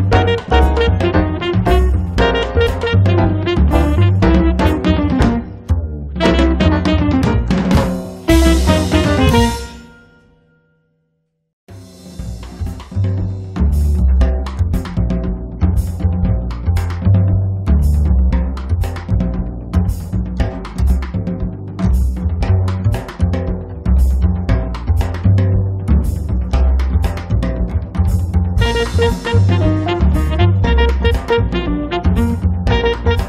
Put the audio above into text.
(no speech)